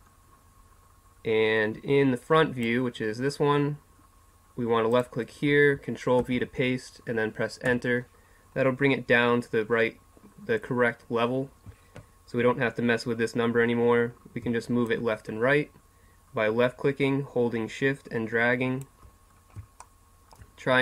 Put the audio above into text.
And in the front view, which is this one, we want to left click here, Control V to paste, and then press enter. That'll bring it down to the correct level, so we don't have to mess with this number anymore. We can just move it left and right by left clicking, holding shift and dragging.